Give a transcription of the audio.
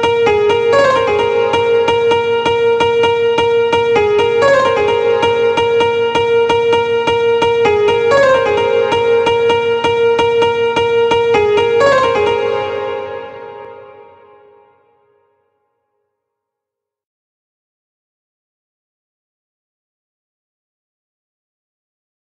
(no speech)